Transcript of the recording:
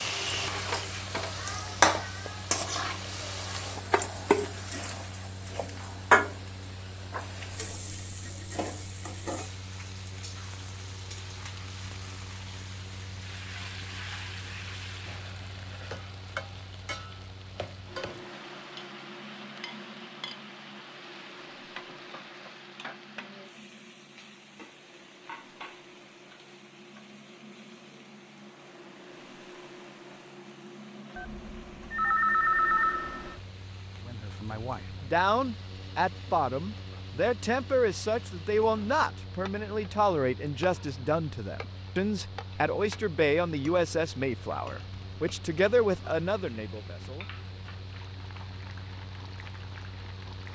My wife. Down at bottom, their temper is such that they will not permanently tolerate injustice done to them. At Oyster Bay on the USS Mayflower, which together with another naval vessel